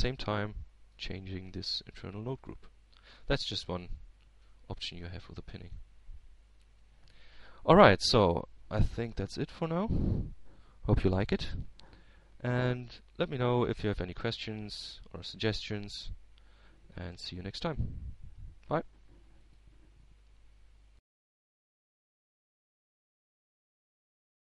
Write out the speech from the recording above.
same time changing this internal node group. That's just one option you have for the pinning. Alright, so I think that's it for now. Hope you like it. And let me know if you have any questions or suggestions. And see you next time. Bye.